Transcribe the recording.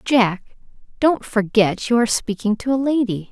Jack, don't forget you are speaking to a lady.